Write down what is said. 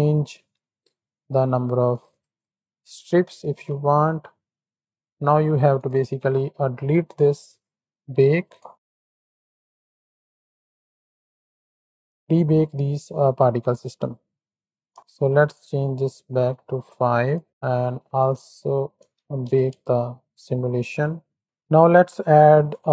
change the number of strips if you want. Now you have to basically delete this bake, rebake these particle system. So let's change this back to 5 and also bake the simulation. Now let's add